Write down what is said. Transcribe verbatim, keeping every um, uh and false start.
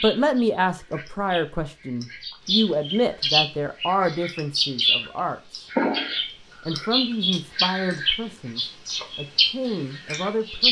But let me ask a prior question. You admit that there are differences of arts, and from these inspired persons, a chain of other persons